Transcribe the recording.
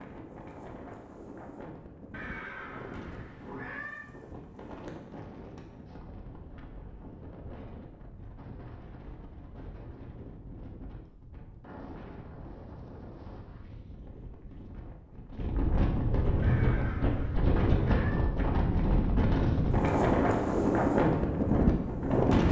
(no speech)